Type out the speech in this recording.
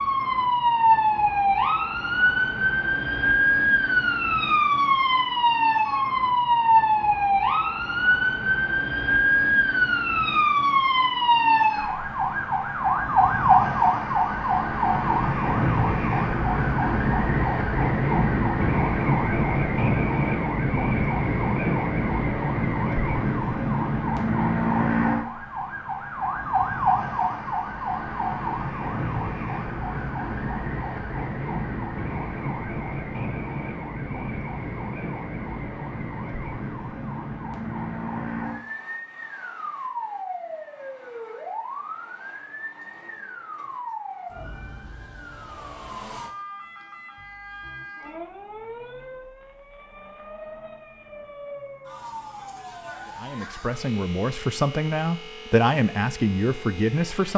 I am expressing remorse for something now? That I am asking your forgiveness for something?